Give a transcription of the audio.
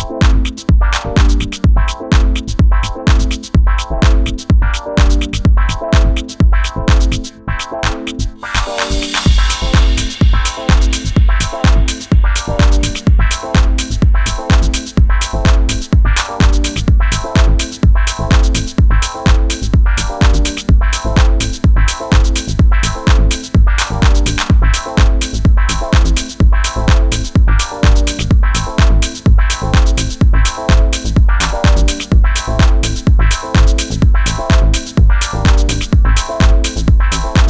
(no speech)